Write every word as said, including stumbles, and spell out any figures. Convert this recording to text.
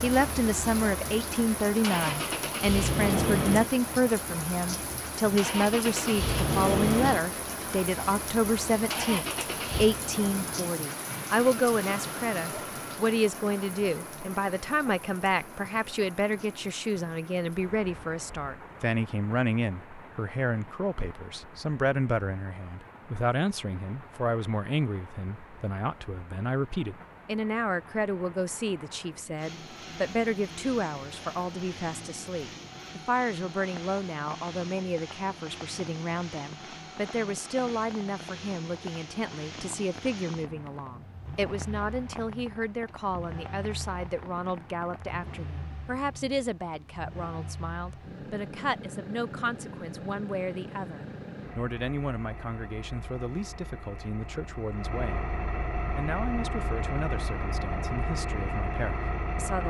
He left in the summer of eighteen thirty-nine, and his friends heard nothing further from him till his mother received the following letter, dated October seventeenth, eighteen forty. I will go and ask Preta what he is going to do, and by the time I come back, perhaps you had better get your shoes on again and be ready for a start. Fanny came running in, her hair in curl papers, some bread and butter in her hand. Without answering him, for I was more angry with him than I ought to have been, I repeated, "In an hour, Creta will go see," the chief said, "but better give two hours for all to be fast asleep." The fires were burning low now, although many of the Kaffirs were sitting round them, but there was still light enough for him, looking intently, to see a figure moving along. It was not until he heard their call on the other side that Ronald galloped after them. "Perhaps it is a bad cut," Ronald smiled, "but a cut is of no consequence one way or the other." Nor did any one of my congregation throw the least difficulty in the churchwarden's way. And now I must refer to another circumstance in the history of my parish. I saw the